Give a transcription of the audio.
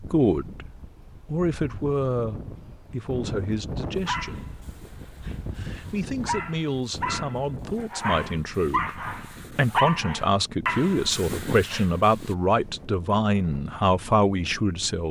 good, or if also his digestion. Methinks at meals some odd thoughts might intrude, and conscience ask a curious sort of question about the right divine, how far we should